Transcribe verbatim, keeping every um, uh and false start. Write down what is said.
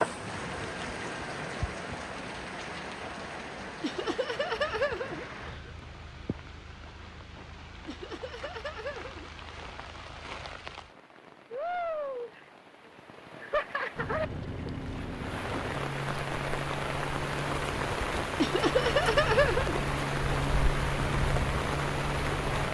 (no speech)